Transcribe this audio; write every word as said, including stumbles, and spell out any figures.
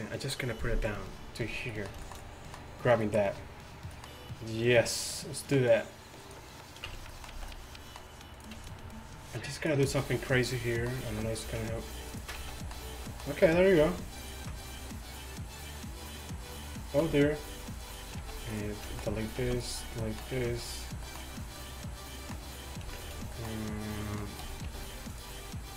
I'm just gonna put it down to here, grabbing that. Yes, let's do that. I'm just gonna do something crazy here. I'm just gonna go. Okay, there you go. Oh dear. And delete this, delete this. Um,